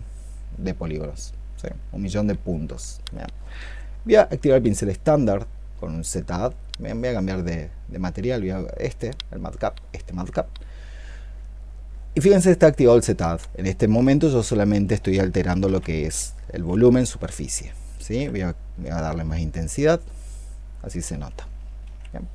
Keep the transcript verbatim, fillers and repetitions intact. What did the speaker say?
de polígonos, ¿sí? Un millón de puntos. Bien. Voy a activar el pincel estándar con un Z A D. Bien, voy a cambiar de, de material. Voy a este, el Madcap, este Madcap. Y fíjense, está activado el Z A D. En este momento yo solamente estoy alterando lo que es el volumen, superficie, ¿sí? Voy a, voy a darle más intensidad, así se nota.